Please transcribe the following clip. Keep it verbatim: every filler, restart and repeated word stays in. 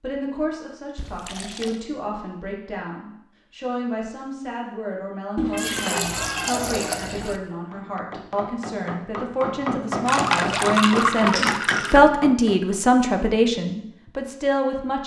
But in the course of such talking she would too often break down, showing by some sad word or melancholy tone how great had the burden on her heart. All concerned that the fortunes of the small house were in the ascendant, felt indeed with some trepidation, but still with much